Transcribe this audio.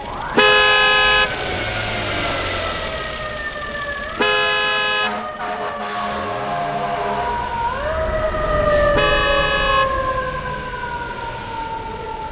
(no speech)